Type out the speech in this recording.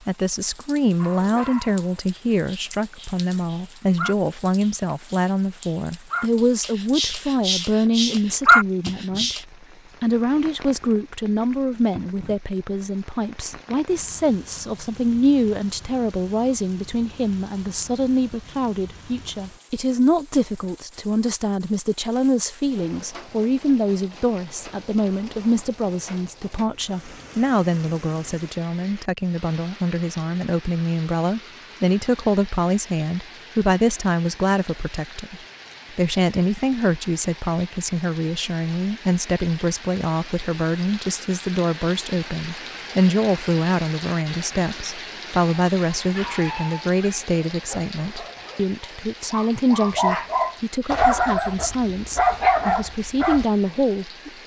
at this a scream loud and terrible to hear struck upon them all, as Joel flung himself flat on the floor. There was a wood fire burning in the sitting room that night, and around it was grouped a number of men with their papers and pipes. Why this sense of something new and terrible rising between him and the suddenly beclouded future? It is not difficult to understand Mr. Challoner's feelings, or even those of Doris, at the moment of Mr. Brotherson's departure. "Now then, little girl," said the gentleman, tucking the bundle under his arm and opening the umbrella. Then he took hold of Polly's hand, who by this time was glad of a protector. "There shan't anything hurt you," said Polly, kissing her reassuringly, and stepping briskly off with her burden just as the door burst open, and Joel flew out on the veranda steps, followed by the rest of the troop in the greatest state of excitement. To its silent injunction, he took up his hat in silence, and was proceeding down the hall,